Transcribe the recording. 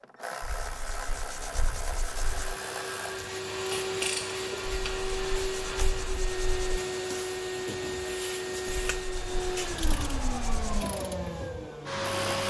(no speech)